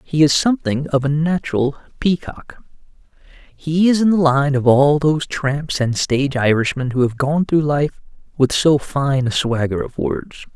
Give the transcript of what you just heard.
He is something of a natural peacock. He is in the line of all those tramps and stage Irishmen who have gone through life with so fine a swagger of words.